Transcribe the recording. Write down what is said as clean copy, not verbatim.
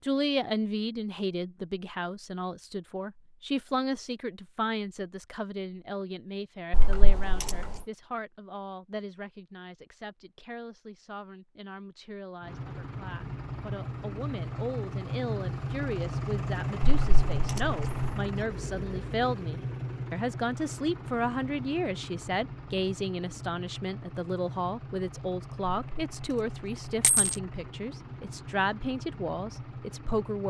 Julia envied and hated the big house and all it stood for. She flung a secret defiance at this coveted and elegant Mayfair that lay around her, this heart of all that is recognized, accepted, carelessly sovereign in our materialized upper class. But a woman, old and ill and furious, with that Medusa's face. No, my nerves suddenly failed me. Has gone to sleep for 100 years, she said, gazing in astonishment at the little hall with its old clock, its 2 or 3 stiff hunting pictures, its drab painted walls, its poker